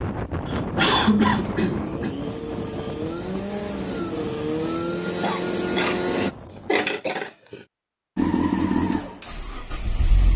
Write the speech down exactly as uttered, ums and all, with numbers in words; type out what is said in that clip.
(no speech)